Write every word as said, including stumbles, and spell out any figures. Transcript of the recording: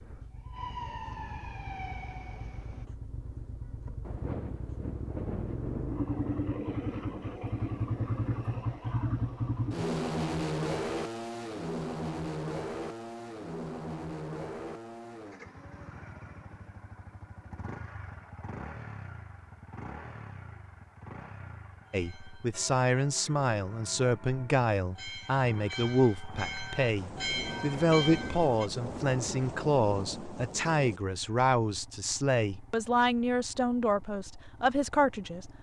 With siren smile and serpent guile, I make the wolf pack pay. With velvet paws and flensing claws, a tigress roused to slay. Was lying near a stone doorpost of his cartridges,